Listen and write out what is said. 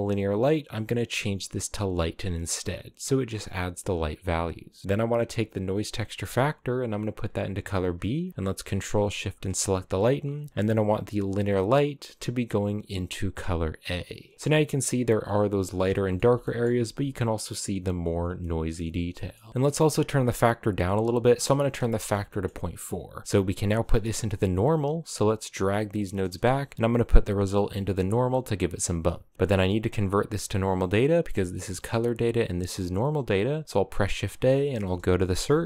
linear light, I'm going to change this to lighten instead, so it just adds the light values. Then I want to take the noise texture factor and I'm going to put that into color B, and let's Control Shift and select the lighten, and then I want the linear light to be going into color A. So now you can see there are those lighter and darker areas, but you can also see the more noisy detail. And let's also turn the factor down a little bit, so I'm going to turn the factor to 0.4. So we can now put this into the normal, so let's drag these nodes back, and I'm going to put the result into the normal to give it some bump. But then I need to convert this to normal data because this is color data and this is normal data, so I'll press Shift A and I'll go to the search.